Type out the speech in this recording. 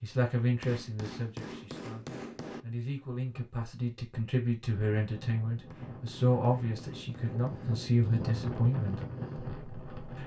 His lack of interest in the subject she studied, and his equal incapacity to contribute to her entertainment, was so obvious that she could not conceal her disappointment.